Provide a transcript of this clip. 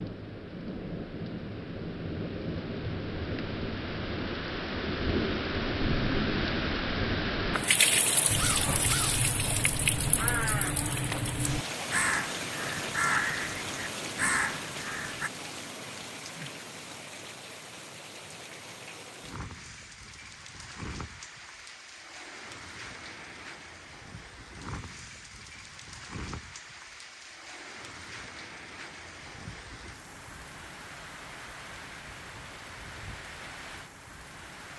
(no speech)